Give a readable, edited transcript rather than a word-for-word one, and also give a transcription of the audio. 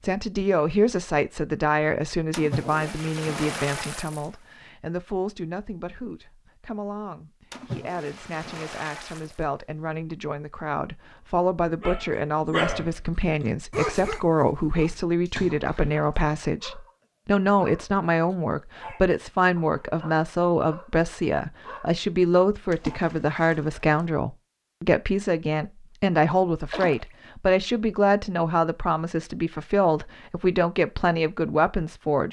"Santo Dio, here's a sight," said the dyer, as soon as he had divined the meaning of the advancing tumult. "And the fools do nothing but hoot. Come along," he added, snatching his axe from his belt and running to join the crowd, followed by the butcher and all the rest of his companions, except Goro, who hastily retreated up a narrow passage. No, it's not my own work, but it's fine work of Maso of Brescia. I should be loath for it to cover the heart of a scoundrel. Get Pisa again, and I hold with a freight, but I should be glad to know how the promise is to be fulfilled if we don't get plenty of good weapons forged.